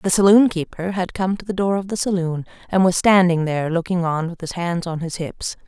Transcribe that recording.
The saloon-keeper had come to the door of the saloon, and was standing there looking on with his hands on his hips.